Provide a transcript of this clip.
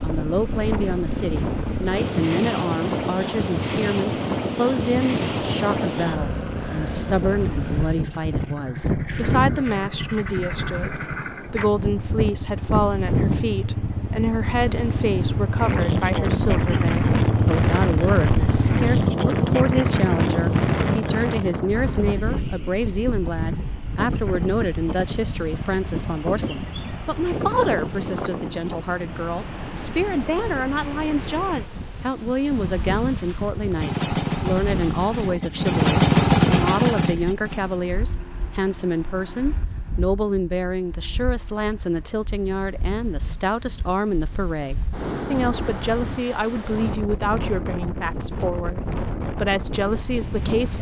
on the low plain beyond the city, knights and men-at-arms, archers and spearmen, closed in with the shock of battle, and a stubborn and bloody fight it was. Beside the mast Medea stood. The golden fleece had fallen at her feet, and her head and face were covered by her silver veil. But without a word, with scarce a look toward his challenger, he turned to his nearest neighbor, a brave Zealand lad, afterward noted in Dutch history, Francis von Borselen. "But my father," persisted the gentle-hearted girl, "spear and banner are not lions' jaws." Count William was a gallant and courtly knight, learned in all the ways of chivalry, the model of the younger cavaliers, handsome in person, noble in bearing, the surest lance in the tilting yard, and the stoutest arm in the foray. Anything else but jealousy, I would believe you without your bringing facts forward. But as jealousy is the case,